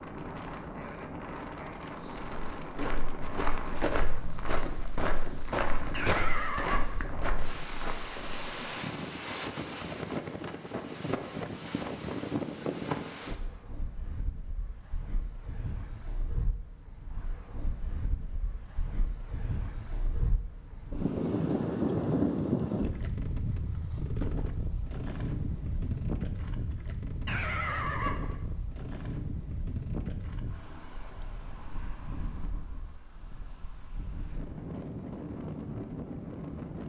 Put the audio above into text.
(no speech)